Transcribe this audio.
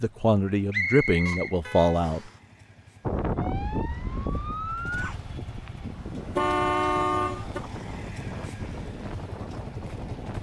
the quantity of dripping that will fall out.